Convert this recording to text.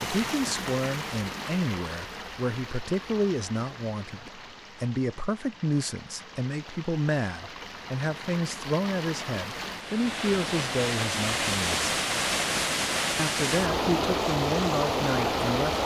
He can squirm in anywhere where he particularly is not wanted, and be a perfect nuisance and make people mad and have things thrown at his head, then he feels his day has not been wasted. After that, he took the one dark night and left